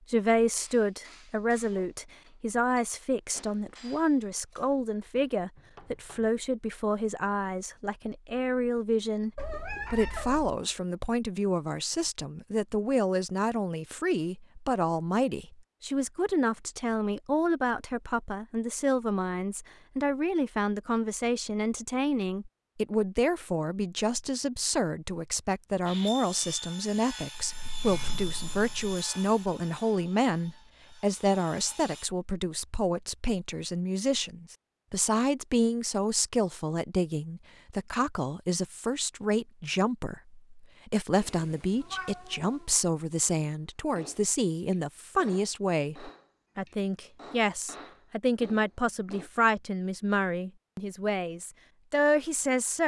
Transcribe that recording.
Gervais stood, irresolute, his eyes fixed on that wondrous golden figure that floated before his eyes like an aerial vision. But it follows from the point of view of our system that the will is not only free, but almighty. She was good enough to tell me all about her papa and the silver mines, and I really found the conversation entertaining. It would therefore be just as absurd to expect that our moral systems and ethics will produce virtuous, noble, and holy men, as that our aesthetics will produce poets, painters, and musicians. Besides being so skillful at digging, the cockle is a first-rate jumper. If left on the beach, it jumps over the sand towards the sea in the funniest way. I think it might possibly frighten Miss Murray in his ways, though he says so